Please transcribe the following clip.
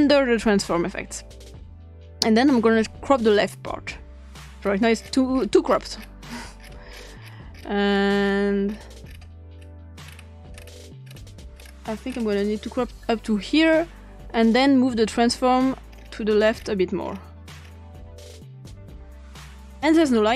under the transform effects. And then I'm gonna crop the left part. Right now it's too cropped. And I think I'm gonna need to crop up to here and then move the transform to the left a bit more. And there's no light.